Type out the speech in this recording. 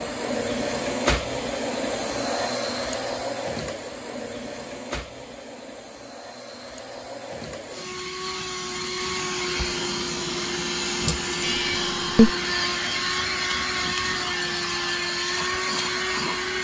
(no speech)